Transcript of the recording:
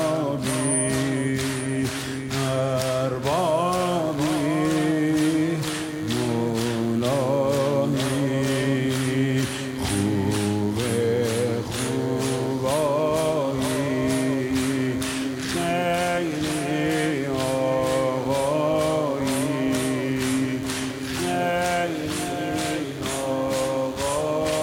(no speech)